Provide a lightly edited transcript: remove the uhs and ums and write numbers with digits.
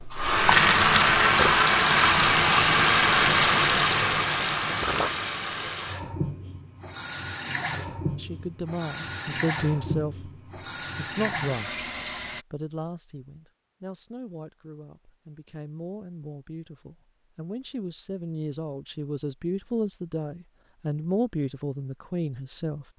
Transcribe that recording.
Goodbye, he said to himself. It's not right. But at last he went. Now Snow White grew up and became more and more beautiful. And when she was 7 years old, she was as beautiful as the day, and more beautiful than the Queen herself.